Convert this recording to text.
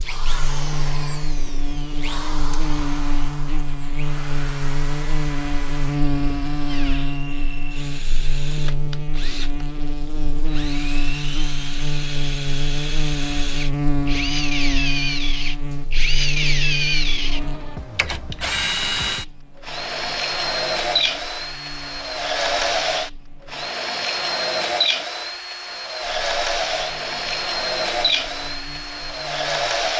(no speech)